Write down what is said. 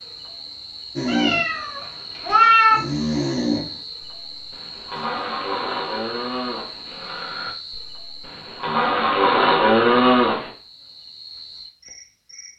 (no speech)